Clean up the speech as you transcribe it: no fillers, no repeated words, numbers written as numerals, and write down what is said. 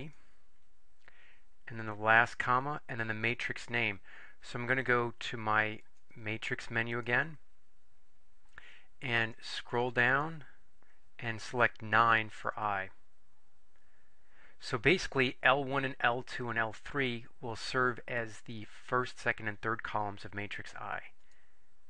and then the last comma, and then the matrix name. So I'm going to go to my matrix menu again and scroll down and select 9 for I. So basically L1 and L2 and L3 will serve as the first, second, and third columns of matrix I.